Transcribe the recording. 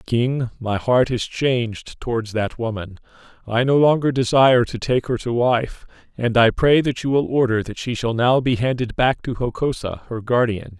King, my heart is changed towards that woman. I no longer desire to take her to wife, and I pray that you will order that she shall now be handed back to Hokosa, her guardian,